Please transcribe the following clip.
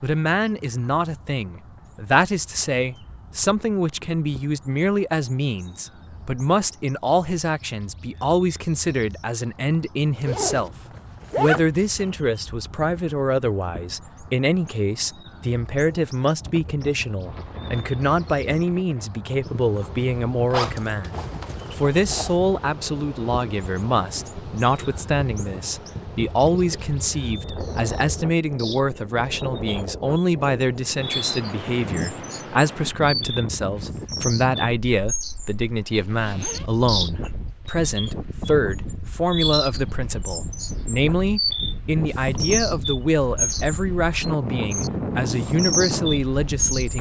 But a man is not a thing, that is to say, something which can be used merely as means, but must in all his actions be always considered as an end in himself. Whether this interest was private or otherwise, in any case, the imperative must be conditional, and could not by any means be capable of being a moral command. For this sole absolute lawgiver must, notwithstanding this, be always conceived as estimating the worth of rational beings only by their disinterested behavior, as prescribed to themselves from that idea, the dignity of man, alone. Present, third, formula of the principle, namely, in the idea of the will of every rational being as a universally legislating